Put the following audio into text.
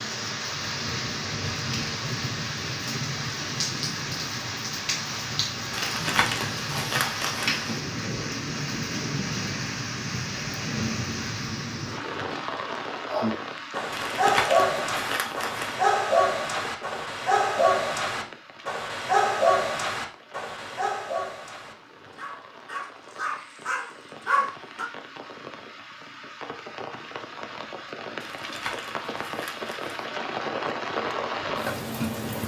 (no speech)